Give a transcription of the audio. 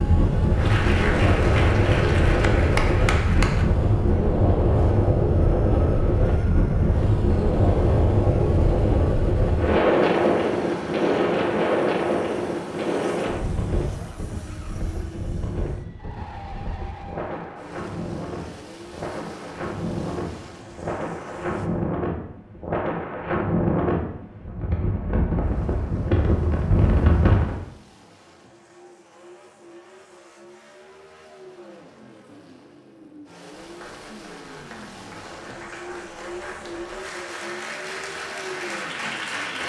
(no speech)